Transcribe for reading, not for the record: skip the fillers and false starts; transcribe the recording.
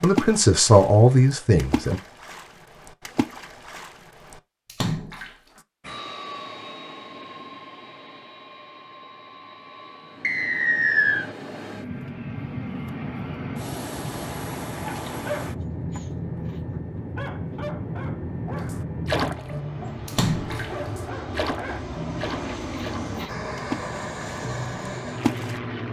When the princess saw all these things,